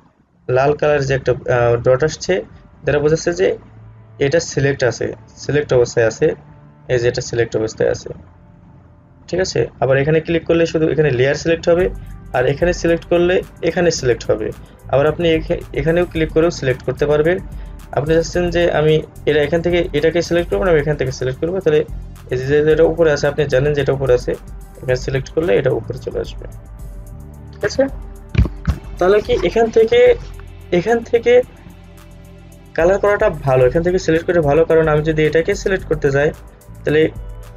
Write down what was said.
লাল colour যে একটা dot আসছে দ্বারা বোঝাচ্ছে যে এটা সিলেক্ট অবস্থায় আছে, এই যে এটা সিলেক্ট অবস্থায় আছে, ঠিক আছে। আবার এখানে ক্লিক করলে শুধু এখানে লেয়ার সিলেক্ট হবে, আর এখানে সিলেক্ট করলে এখানে সিলেক্ট হবে। আবার আপনি এখানেও ক্লিক করেও সিলেক্ট করতে পারবেন। আপনি চাচ্ছেন যে আমি এখান থেকে এটাকে সিলেক্ট করবো না, আমি এখান থেকে সিলেক্ট করবো, তাহলে এই যে যেটা উপরে আছে, আপনি জানেন যে এটা উপরে আছে, এখানে সিলেক্ট করলে এটা উপরে চলে আসবে, ঠিক আছে। তাহলে কি এখান থেকে কালার করাটা ভালো, এখান থেকে সিলেক্ট করে ভালো, কারণ আমি যদি এটাকে সিলেক্ট করতে যাই তাহলে